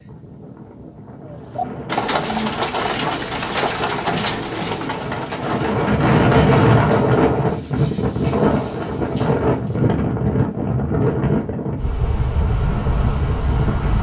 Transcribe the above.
(no speech)